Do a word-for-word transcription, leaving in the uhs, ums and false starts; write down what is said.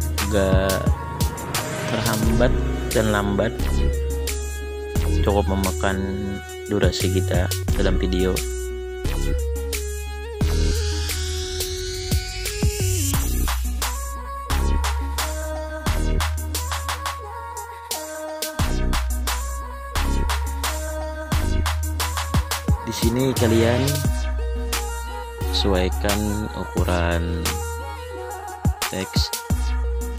agak terhambat dan lambat, cukup memakan durasi kita dalam video. Di sini kalian sesuaikan ukuran teks